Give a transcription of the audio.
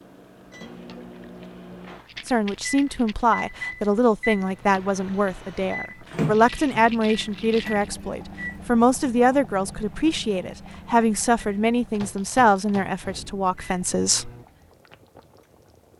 Which seemed to imply that a little thing like that wasn't worth a dare. Reluctant admiration greeted her exploit, for most of the other girls could appreciate it, having suffered many things themselves in their efforts to walk fences.